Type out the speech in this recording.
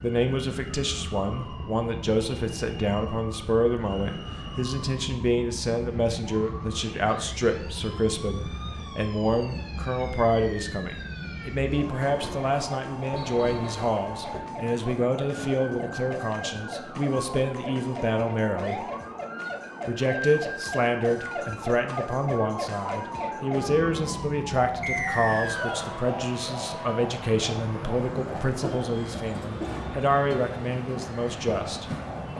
The name was a fictitious one that Joseph had set down upon the spur of the moment, his intention being to send a messenger that should outstrip Sir Crispin and warn Colonel Pride of his coming. It may be perhaps the last night we may enjoy in these halls, and as we go to the field with a clear conscience, we will spend the eve of battle merrily. Rejected, slandered, and threatened upon the one side, he was irresistibly attracted to the cause which the prejudices of education and the political principles of his family had already recommended as the most just.